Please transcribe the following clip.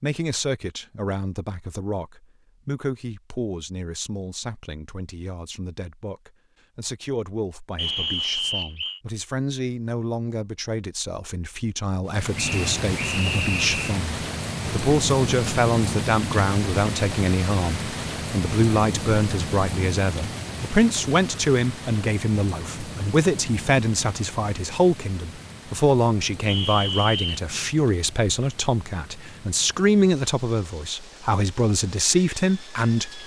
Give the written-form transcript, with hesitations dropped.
Making a circuit around the back of the rock, Mukoki paused near a small sapling 20 yards from the dead buck and secured Wolf by his babiche thong. But his frenzy no longer betrayed itself in futile efforts to escape from the babiche thong. The poor soldier fell onto the damp ground without taking any harm, and the blue light burnt as brightly as ever. The prince went to him and gave him the loaf, and with it he fed and satisfied his whole kingdom. Before long she came by riding at a furious pace on a tomcat and screaming at the top of her voice how his brothers had deceived him and